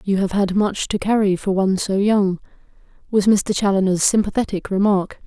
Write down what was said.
"You have had much to carry for one so young," was Mr. Challoner's sympathetic remark.